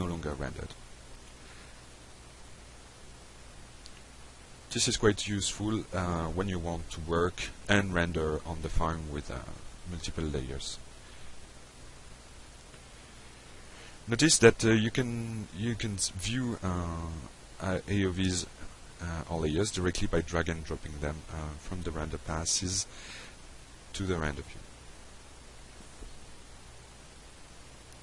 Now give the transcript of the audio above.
no longer rendered. This is quite useful when you want to work and render on the farm with multiple layers. Notice that you can view AOVs or layers directly by drag and dropping them from the render passes to the render view.